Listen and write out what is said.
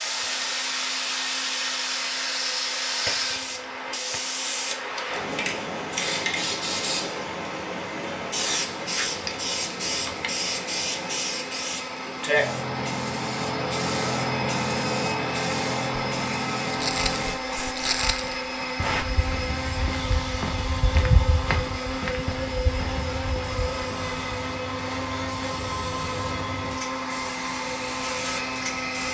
Cek.